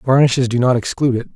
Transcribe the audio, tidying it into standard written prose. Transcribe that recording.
Varnishes do not exclude it.